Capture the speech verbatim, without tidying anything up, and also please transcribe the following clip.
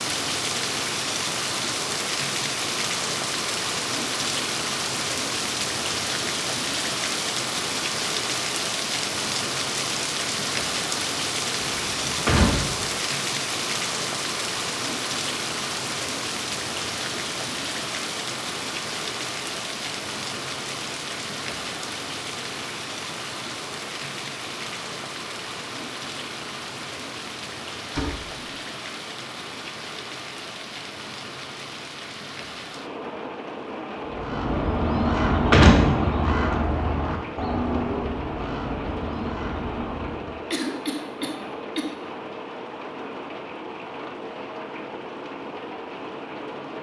(no speech)